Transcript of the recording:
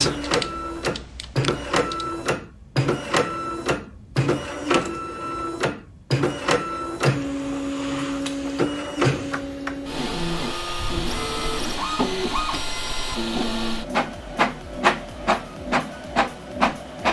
(no speech)